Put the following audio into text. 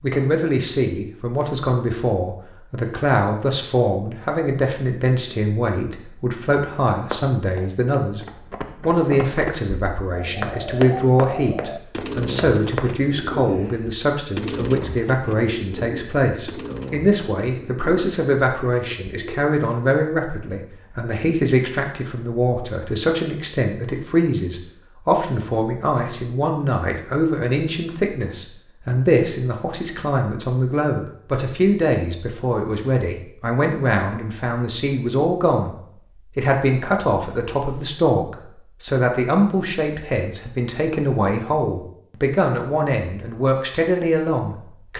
We can readily see from what has gone before that a cloud thus formed, having a definite density and weight, would float higher some days than others. One of the effects of evaporation is to withdraw heat, and so to produce cold in the substance from which the evaporation takes place. In this way the process of evaporation is carried on very rapidly, and the heat is extracted from the water to such an extent that it freezes, often forming ice in one night over an inch in thickness, and this in the hottest climates on the globe. But a few days before it was ready, I went round and found the seed was all gone. It had been cut off at the top of the stalk, so that the umbel-shaped heads had been taken away whole, begun at one end and worked steadily along,